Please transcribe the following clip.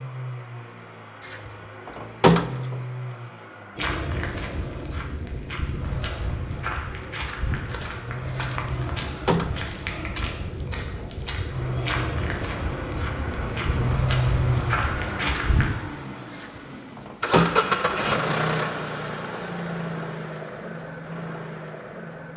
(no speech)